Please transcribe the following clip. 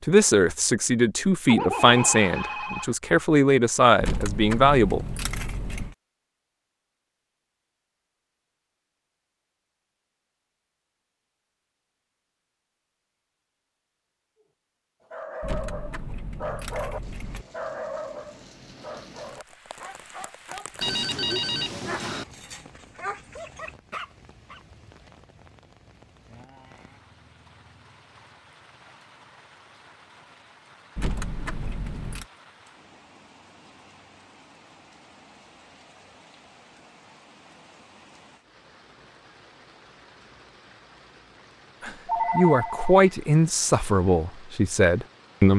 To this earth succeeded 2 feet of fine sand, which was carefully laid aside as being valuable. "You are quite insufferable," she said.